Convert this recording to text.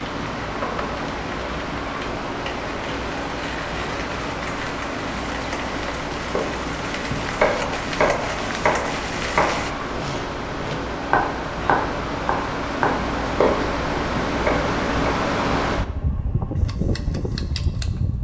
(no speech)